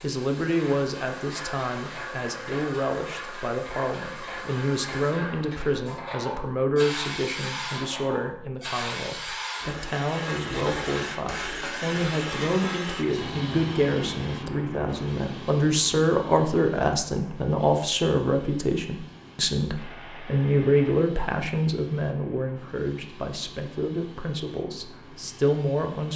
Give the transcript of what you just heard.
His liberty was at this time as ill relished by the Parliament, and he was thrown into prison as a promoter of sedition and disorder in the Commonwealth. That town was well fortified, and they had thrown into it a good garrison of 3,000 men, under Sir Arthur Aston, an officer of reputation. And the irregular passions of men were encouraged by speculative principles still more